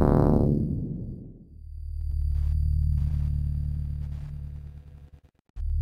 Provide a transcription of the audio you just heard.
(no speech)